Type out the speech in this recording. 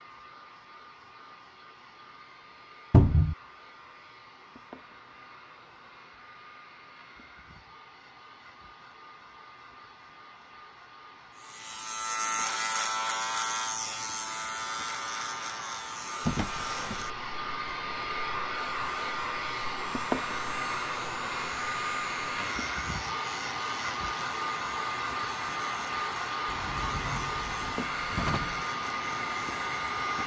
(no speech)